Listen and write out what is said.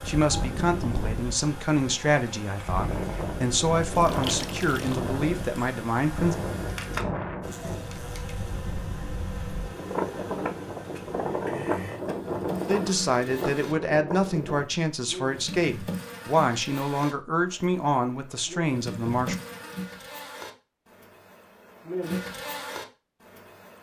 She must be contemplating some cunning strategy, I thought, and so I fought unsecure in the belief that my divine principle... They decided that it would add nothing to our chances for escape. Why she no longer urged me on with the strains of the martial...